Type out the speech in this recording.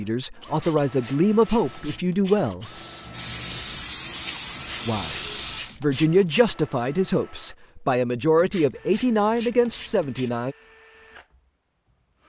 Leaders authorize a gleam of hope if you do well. Wise. Virginia justified his hopes by a majority of 89 against 79.